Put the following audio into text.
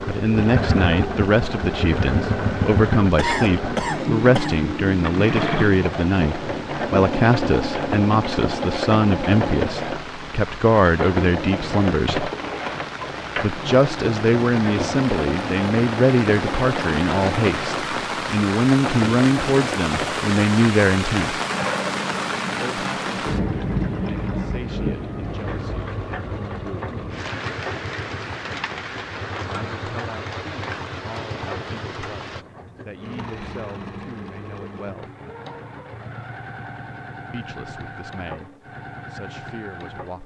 And the next night, the rest of the chieftains, overcome by sleep, were resting during the latest period of the night, while Acastus and Mopsus, the son of Amphius, kept guard over their deep slumbers. But just as they were in the assembly, they made ready their departure in all haste, and the women came running towards them when they knew their intent. Insatiate in jealousy. That ye yourselves too may know it well. Speechless with dismay, such fear was wafted